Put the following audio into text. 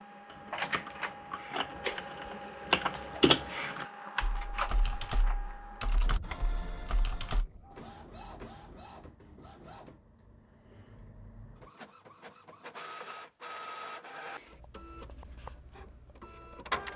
(no speech)